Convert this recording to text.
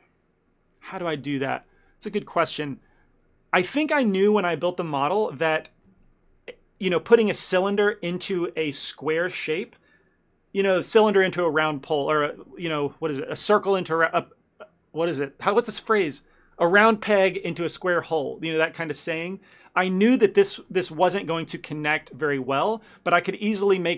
How do I do that? It's a good question. I think I knew when I built the model that, you know, putting a cylinder into a square shape, you know, cylinder into a round pole, or, you know, what is it? A circle into a, what is it? What's this phrase? A round peg into a square hole, you know, that kind of saying. I knew that this wasn't going to connect very well, but I could easily make